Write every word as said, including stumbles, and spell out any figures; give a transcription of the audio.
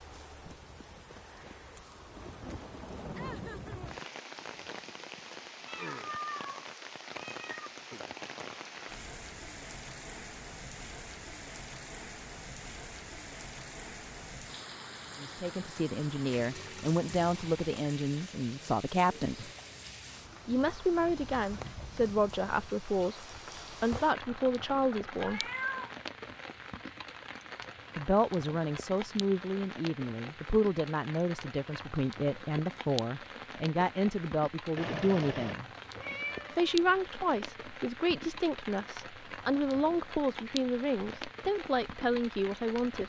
Taken to see the engineer and went down to look at the engines and saw the captain. "You must be married again," said Roger after a pause, "and that before the child is born." The belt was running so smoothly and evenly, the poodle did not notice the difference between it and the four, and got into the belt before we could do anything. "Though she rang twice, with great distinctness, and with a long pause between the rings. I don't like telling you what I wanted,